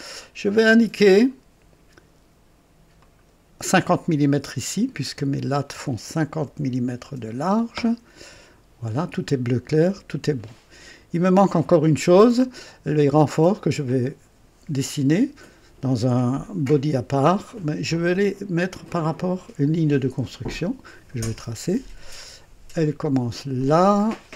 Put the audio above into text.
Je vais indiquer 50 mm ici, puisque mes lattes font 50 mm de large. Voilà, tout est bleu clair, tout est bon. Il me manque encore une chose, les renforts que je vais dessiner dans un body à part. Mais je vais les mettre par rapport à une ligne de construction que je vais tracer. Elle commence là,